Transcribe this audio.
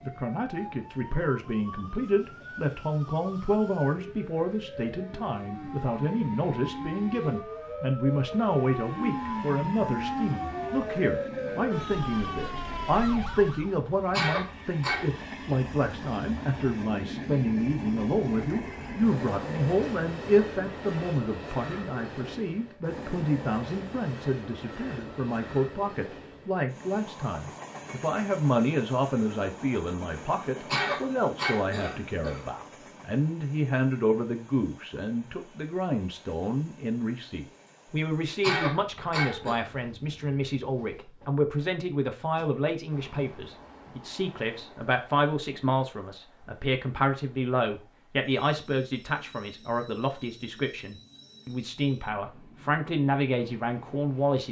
The Carnatic, its repairs being completed, left Hong Kong 12 hours before the stated time, without any notice being given, and we must now wait a week for another steamer. Look here, I'm thinking of this. I'm thinking of what I might think if, like last time, after my spending the evening alone with you, you brought me home, and if at the moment of parting I perceived that 20,000 francs had disappeared from my coat pocket, like last time. If I have money as often as I feel in my pocket, what else do I have to care about?" And he handed over the goose and took the grindstone in receipt. We were received with much kindness by our friends Mr. and Mrs. Ulrich, and were presented with a file of late English papers. Its sea cliffs, about 5 or 6 miles from us, appear comparatively low, yet the icebergs detached from it are of the loftiest description. With steam power, Franklin navigated round Cornwallis